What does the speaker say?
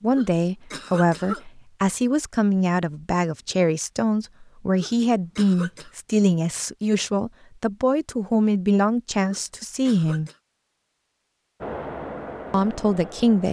One day, however, as he was coming out of a bag of cherry stones, where he had been stealing as usual, the boy to whom it belonged chanced to see him. Tom told the king that